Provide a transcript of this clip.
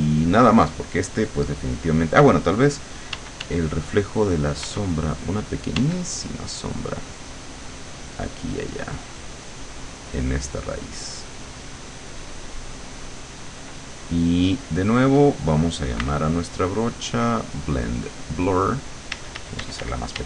Y nada más, porque este pues definitivamente... Ah, bueno, tal vez el reflejo de la sombra, una pequeñísima sombra aquí y allá en esta raíz. Y de nuevo vamos a llamar a nuestra brocha Blend Blur. Vamos a hacerla más pequeña.